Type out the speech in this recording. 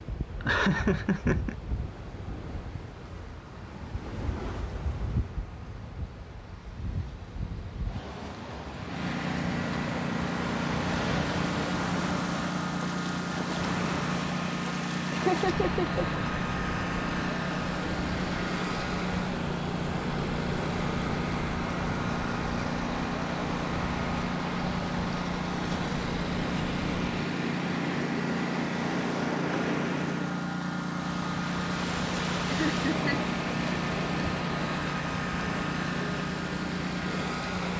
(no speech)